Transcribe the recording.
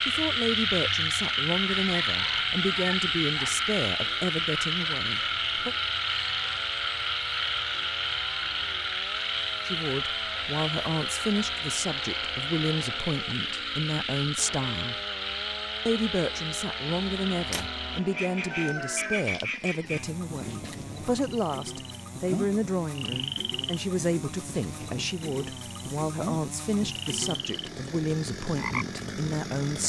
He thought Lady Bertram sat longer than ever and began to be in despair of ever getting away. But she would, while her aunts finished the subject of William's appointment in their own style. Lady Bertram sat longer than ever and began to be in despair of ever getting away. But at last they were in the drawing room, and she was able to think as she would, while her aunts finished the subject of William's appointment in their own style.